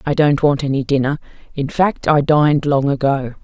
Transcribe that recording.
I don't want any dinner. In fact, I dined long ago.